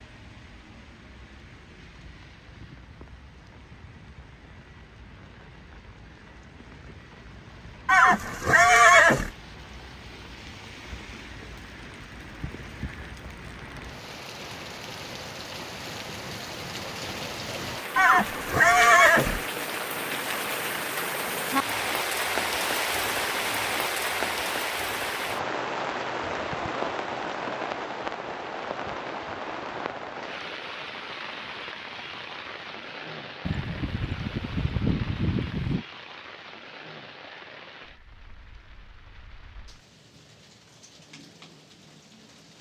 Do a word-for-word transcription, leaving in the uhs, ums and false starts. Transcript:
(no speech)